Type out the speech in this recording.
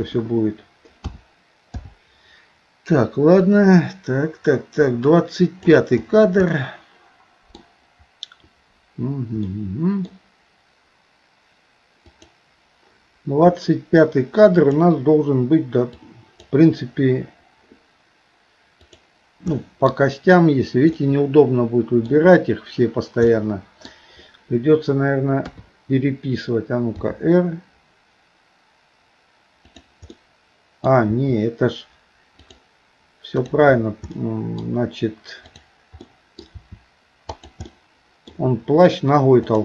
все будет. Так, ладно. Так. 25-й кадр. Угу. 25-й кадр у нас должен быть, да, в принципе, ну, по костям, если, видите, неудобно будет выбирать их все постоянно. Придется, наверное, переписывать. А ну-ка, R. А, не, это ж все правильно. Значит, он плащ ногой толкает.